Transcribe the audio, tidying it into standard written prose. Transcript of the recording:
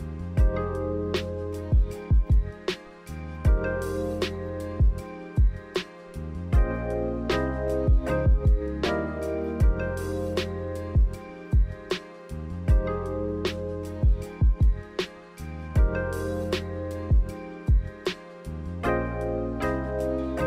(no speech)